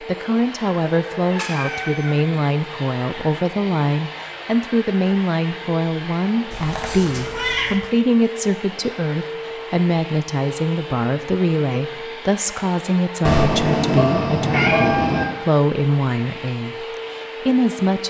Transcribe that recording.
The current, however, flows out through the mainline coil over the line and through the mainline coil 1 at B, completing its circuit to earth and magnetizing the bar of the relay, thus causing its armature to be attracted, flow in wire A. Inasmuch